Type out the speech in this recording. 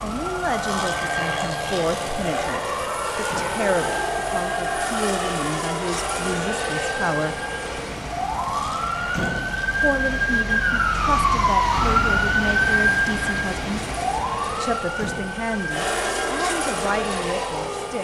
Any legend of the Phantom Fourth penetrant, the terrible, powerful healed woman by his resistance power. Poor little Evie, who trusted that Hager would make her a decent husband. She kept the first thing handy, and a riding whip or stick.